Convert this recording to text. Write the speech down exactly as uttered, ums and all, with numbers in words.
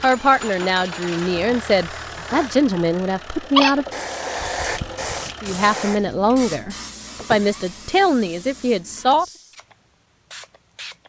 Her partner now drew near and said, "That gentleman would have put me out of you half a minute longer if I missed a tell me as if he had sought